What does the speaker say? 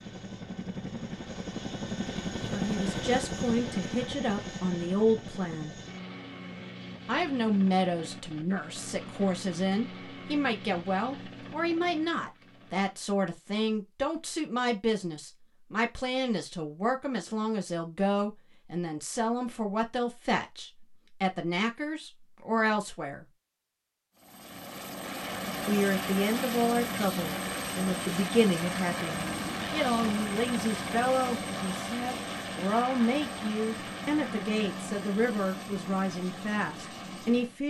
He was just going to hitch it up on the old plan. I have no meadows to nurse sick horses in. He might get well, or he might not. That sort of thing don't suit my business. My plan is to work 'em as long as they'll go, and then sell 'em for what they'll fetch, at the knackers or elsewhere. We are at the end of all our trouble, and at the beginning of happiness. Get on, you lazy fellow, he said, or I'll make you. And at the gate said the river was rising fast, and he feared